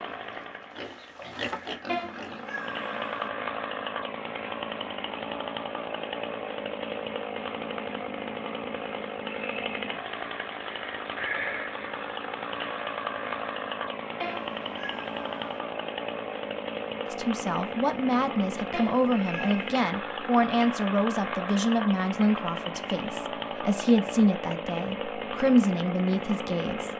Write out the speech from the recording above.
Himself what madness had come over him, and again for an answer rose up the vision of Magdalen Crawford's face, as he had seen it that day, crimsoning beneath his gaze.